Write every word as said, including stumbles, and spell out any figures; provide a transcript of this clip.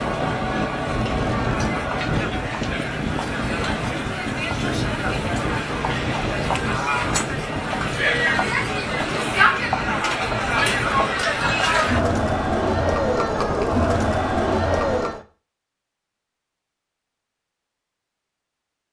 (no speech)